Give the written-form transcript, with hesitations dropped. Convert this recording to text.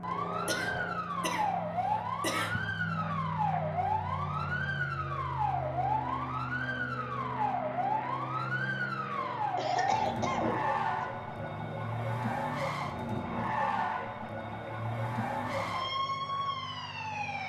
(no speech)